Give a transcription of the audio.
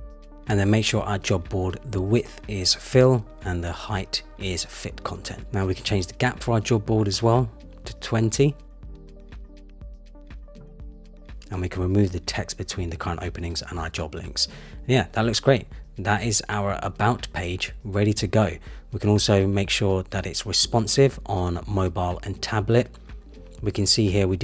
And then make sure our job board, the width is fill and the height is fit content. Now we can change the gap for our job board as well to 20. And we can remove the text between the current openings and our job links. Yeah, that looks great. That is our about page ready to go. We can also make sure that it's responsive on mobile and tablet. We can see here we